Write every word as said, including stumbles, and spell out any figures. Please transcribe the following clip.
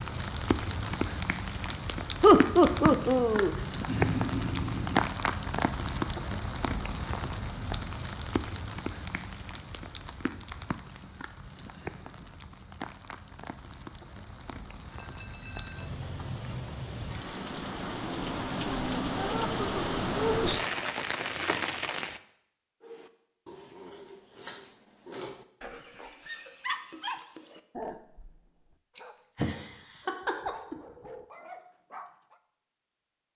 (no speech)